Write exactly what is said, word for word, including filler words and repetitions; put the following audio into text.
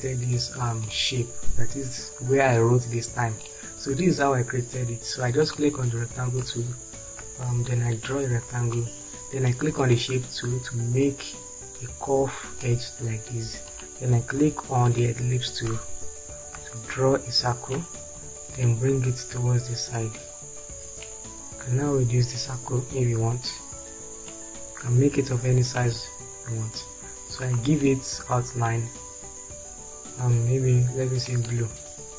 this um shape, that is where I wrote this time. So this is how I created it. So I just click on the rectangle tool, um, then I draw a rectangle, then I click on the shape tool to make a curved edge like this, then I click on the ellipse tool to draw a circle, then bring it towards the side. You can now reduce the circle if you want. You can make it of any size you want. So I give it outline, um, maybe let me say blue.